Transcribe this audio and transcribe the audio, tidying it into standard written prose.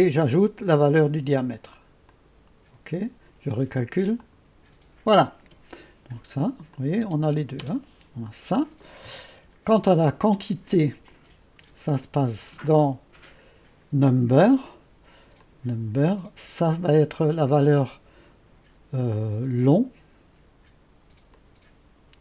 Et j'ajoute la valeur du diamètre. Ok, je recalcule. Voilà. Donc ça, vous voyez, on a les deux. Hein. On a ça. Quant à la quantité, ça se passe dans number. Number, ça va être la valeur long.